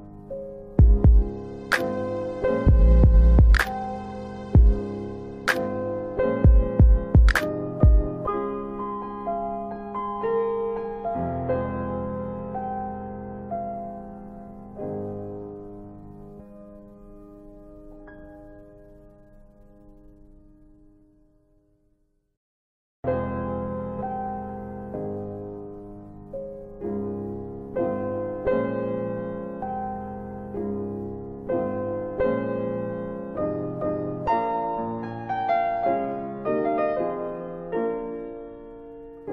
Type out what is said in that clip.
(no speech)